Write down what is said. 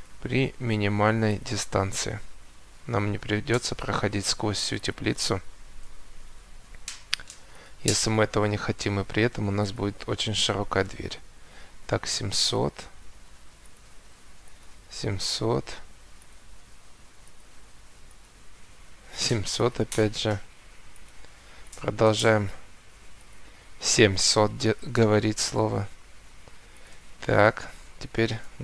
при минимальной дистанции. Нам не придется проходить сквозь всю теплицу. Если мы этого не хотим, и при этом у нас будет очень широкая дверь. Так, 700. 700. 700 опять же. Продолжаем. 700 говорить слово. Так, теперь